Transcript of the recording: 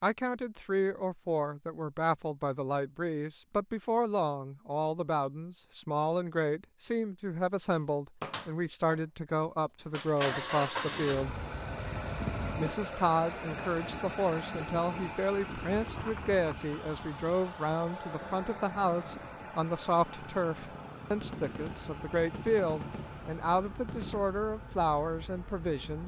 I counted 3 or 4 that were baffled by the light breeze, but before long all the Bowdens, small and great, seemed to have assembled, and we started to go up to the grove across the field. Mrs. Todd encouraged the horse until he fairly pranced with gaiety as we drove round to the front of the house on the soft turf, dense thickets of the great field, and out of the disorder of flowers and provisions